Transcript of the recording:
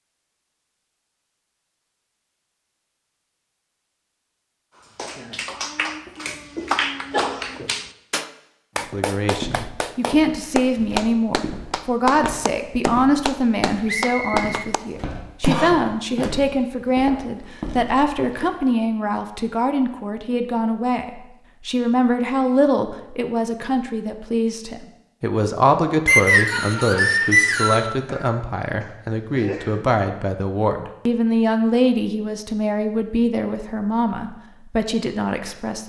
Conflagration. You can't deceive me anymore. For God's sake, be honest with a man who's so honest with you. She found she had taken for granted that after accompanying Ralph to Gardencourt, he had gone away. She remembered how little it was a country that pleased him. It was obligatory on those who selected the umpire and agreed to abide by the award. Even the young lady he was to marry would be there with her mamma, but she did not express